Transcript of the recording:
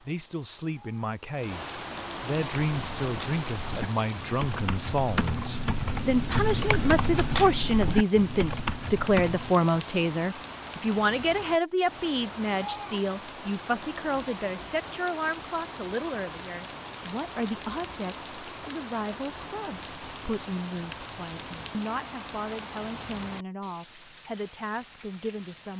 They still sleep in my cave. Their dream still drinketh at my drunken songs. Then punishment must be the portion of these infants, declared the foremost hazer. If you want to get ahead of the upbeads, Madge Steele, you fussy curls had better set your alarm clocks a little earlier. What are the objects of the rival clubs? Put in Ruth quietly. Not have bothered Helen Cameron at all, had the task been given to someone